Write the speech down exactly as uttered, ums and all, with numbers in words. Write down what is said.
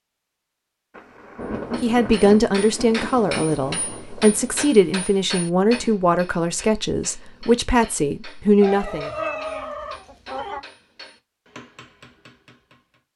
He had begun to understand color a little, and succeeded in finishing one or two watercolor sketches, which Patsy, who knew nothing,